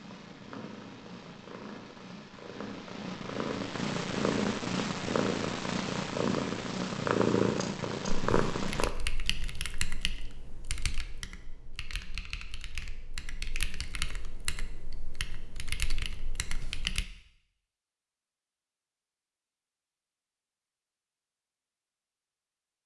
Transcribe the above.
(no speech)